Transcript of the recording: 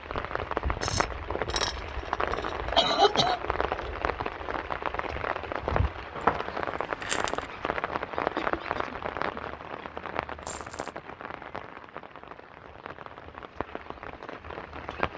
(no speech)